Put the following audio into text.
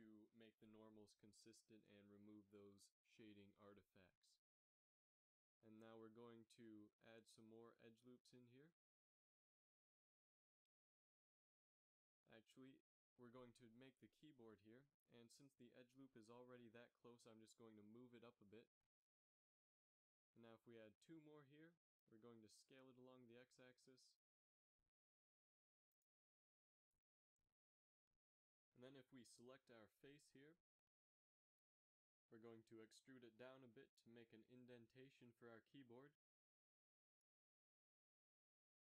to make the normals consistent and remove those shading artifacts. And now we're going to add some more edge loops in here. Actually, we're going to make the keyboard here, and since the edge loop is already that close, I'm just going to move it up a bit. And now if we add 2 more here, we're going to scale it along the x-axis. And then if we select our face here, we're going to extrude it down a bit to make an indentation for our keyboard.